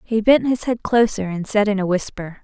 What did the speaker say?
He bent his head closer and said in a whisper,